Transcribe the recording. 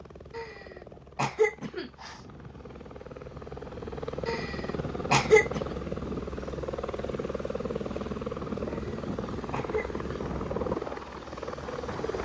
(no speech)